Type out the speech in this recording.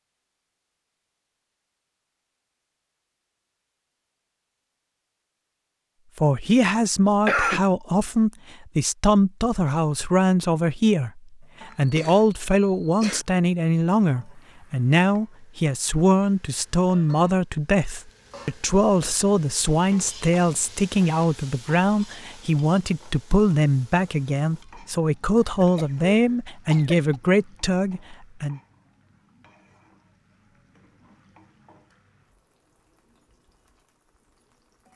For he has marked how often this Tom Totherhouse runs over here, and the old fellow won't stand it any longer, and now he has sworn to stone Mother to death. The Troll saw the swine's tails sticking out of the ground. He wanted to pull them back again, so he caught hold of them and gave a great tug, and